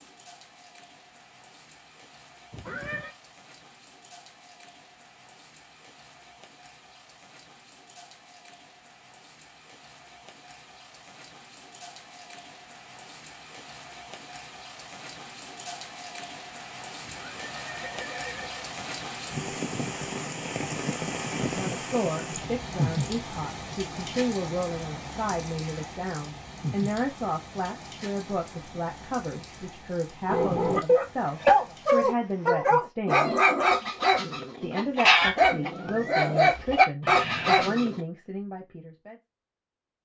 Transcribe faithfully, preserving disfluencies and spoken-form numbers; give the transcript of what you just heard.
Now the floor, six round each hot, whose continual rolling on its side made me look down, and there I saw a flat, square book with black covers, which curved half open of itself, for it had been wet and stained. The end of that stuffed sheet, Wilson, the electrician, was one evening sitting by Peter's bedside.